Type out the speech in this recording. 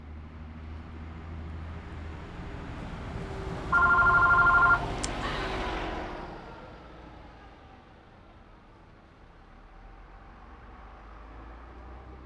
(no speech)